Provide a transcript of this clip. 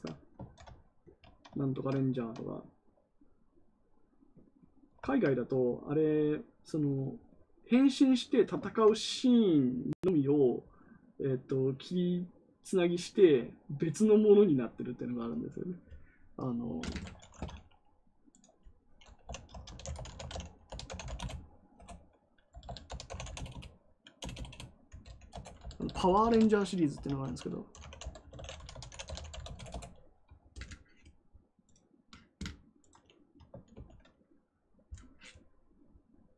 なんとかレンジャーとか。海外だと、あれ、変身して戦うシーンのみを、切りつなぎして別のものになってるっていうのがあるんですよね。パワーレンジャーシリーズっていうのがあるんですけど、